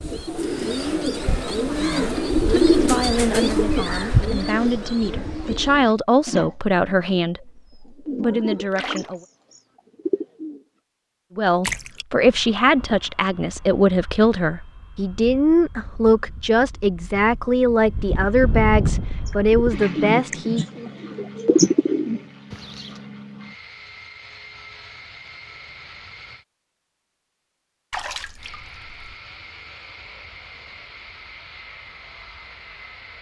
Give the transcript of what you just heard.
Put the violin under his arm and bounded to meet her. The child also put out her hand, but in the direction away. Well, for if she had touched Agnes, it would have killed her. He didn't look just exactly like the other bags, but it was the best he...